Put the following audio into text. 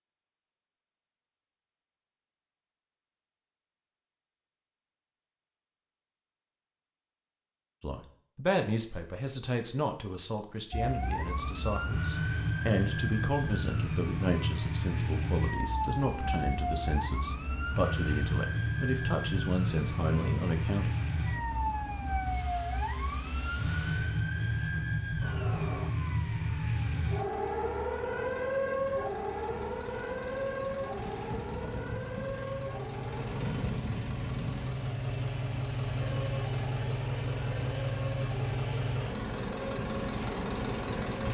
The bad newspaper hesitates not to assault Christianity and its disciples. And to be cognizant of the natures of sensible qualities does not pertain to the senses, but to the intellect. And if touch is one sense only on account of